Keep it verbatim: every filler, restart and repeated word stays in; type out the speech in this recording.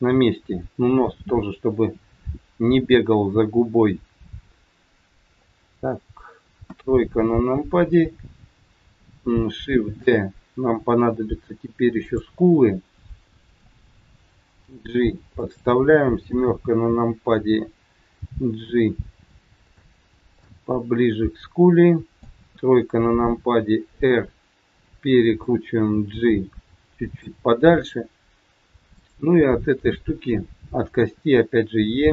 на месте. Ну, нос тоже, чтобы не бегал за губой. Так, тройка на нампаде. Shift D. Нам понадобится теперь еще скулы. G подставляем. Семерка на нампаде. G поближе к скуле. Тройка на нампаде. R. Перекручиваем G чуть-чуть подальше. Ну и от этой штуки, от кости, опять же, E.